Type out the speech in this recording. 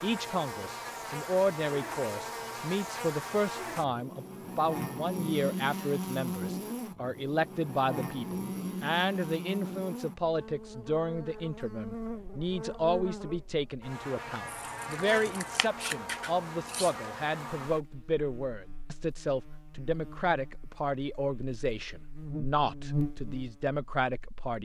Each Congress, in ordinary course, meets for the first time about 1 year after its members are elected by the people, and the influence of politics during the interim needs always to be taken into account. The very inception of the struggle had provoked bitter words itself to Democratic Party organization, not to these Democratic Party